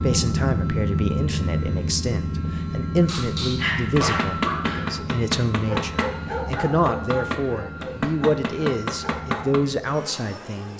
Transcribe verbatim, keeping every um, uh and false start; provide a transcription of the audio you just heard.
Space and time appear to be infinite in extent, and infinitely divisible in its own nature, and could not, therefore, be what it is if those outside things